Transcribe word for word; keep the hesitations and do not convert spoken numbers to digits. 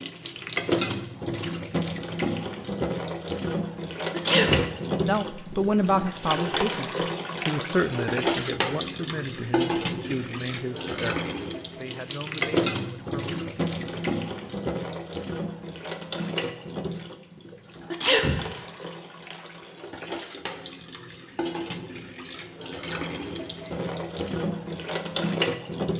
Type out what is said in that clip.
Out, but went about his father's business. He was certain that if she had once submitted to him, she would remain his forever. But he had known the danger in which Colonel Johnson was.